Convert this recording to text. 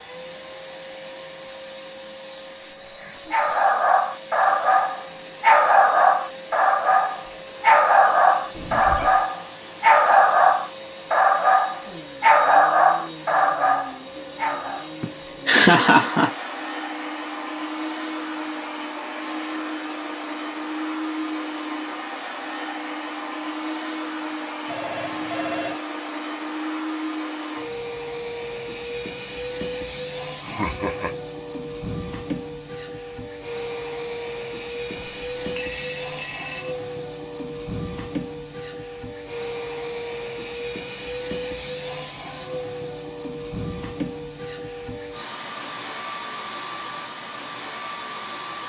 (no speech)